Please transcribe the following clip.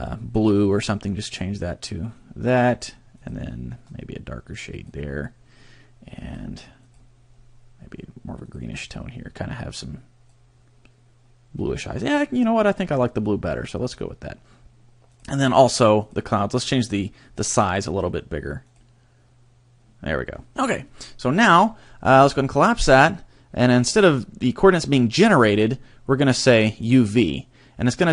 blue or something, just change that to that, and then maybe a darker shade there, and maybe more of a greenish tone here, kind of have some bluish eyes. Yeah, you know what, I think I like the blue better, so let's go with that. And then also the clouds, let's change the size a little bit bigger. There we go. Okay, so now let's go ahead and collapse that, and instead of the coordinates being generated, we're going to say UV, and it's going to